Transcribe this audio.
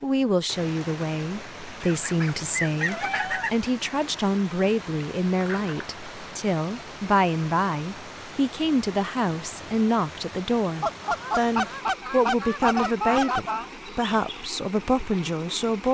"We will show you the way," they seemed to say, and he trudged on bravely in their light, till, by and by, he came to the house and knocked at the door. "Then what will become of a baby? Perhaps of a popinjay or boy?"